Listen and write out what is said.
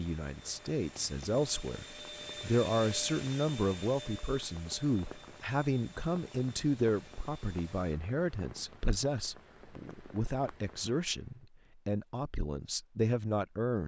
the United States as elsewhere, there are a certain number of wealthy persons who, having come into their property by inheritance, possess, without exertion, an opulence they have not earned.